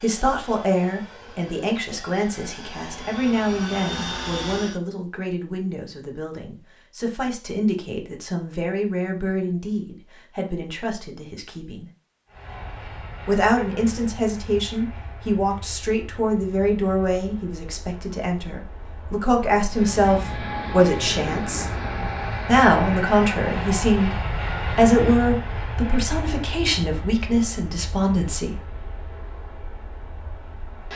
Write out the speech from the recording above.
His thoughtful air, and the anxious glances he cast every now and then toward one of the little grated windows of the building, sufficed to indicate that some very rare bird indeed had been entrusted to his keeping. Without an instant's hesitation he walked straight toward the very doorway he was expected to enter. Lecoq asked himself, was it chance? Now, on the contrary, he seemed, as it were, the personification of weakness and despondency.